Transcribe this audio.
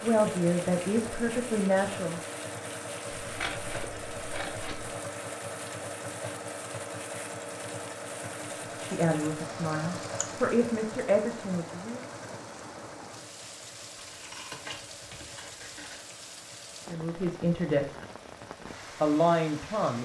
Well, dear, that is perfectly natural. She added with a smile, for if Mr. Egerton is remove his interdict. A lying tongue